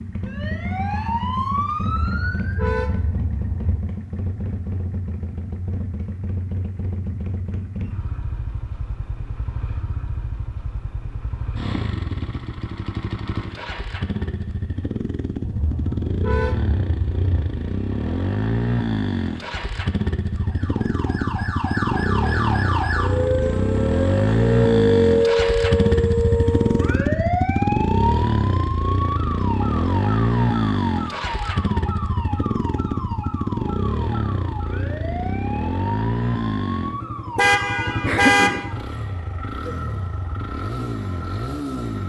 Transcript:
(no speech)